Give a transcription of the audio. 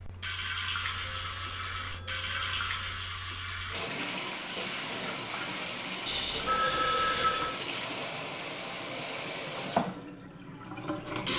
(no speech)